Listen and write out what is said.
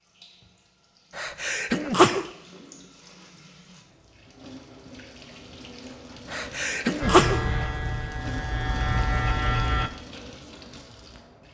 (no speech)